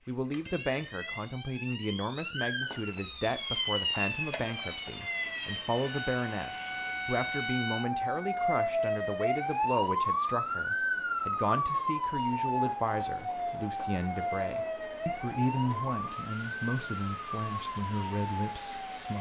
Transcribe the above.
We will leave the banker contemplating the enormous magnitude of his debt before the phantom of bankruptcy, and follow the Baroness, who after being momentarily crushed under the weight of the blow which had struck her, had gone to seek her usual advisor, Lucien Debray. Her teeth were even white, and most of them flashed when her red lips smiled.